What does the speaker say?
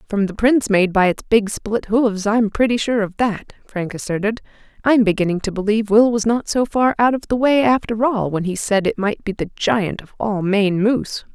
From the prints made by its big split hooves, I'm pretty sure of that, Frank asserted. I'm beginning to believe Will was not so far out of the way after all when he said it might be the giant of all Maine moose.